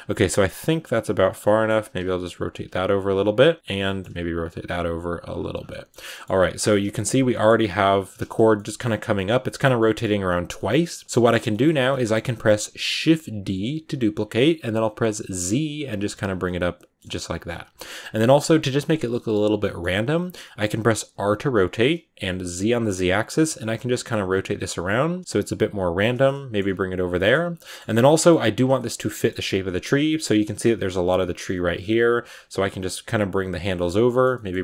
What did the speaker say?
Okay, so I think that's about far enough. Maybe I'll just rotate that over a little bit and maybe rotate that over a little bit. All right, so you can see we already have the chord just kind of coming up. It's kind of rotating around twice. So what I can do now is I can press Shift D to duplicate, and then I'll press Z and just kind of bring it up just like that. And then also to just make it look a little bit random, I can press R to rotate and Z on the Z axis, and I can just kind of rotate this around so it's a bit more random, maybe bring it over there. And then also I do want this to fit the shape of the tree, so you can see that there's a lot of the tree right here, so I can just kind of bring the handles over, maybe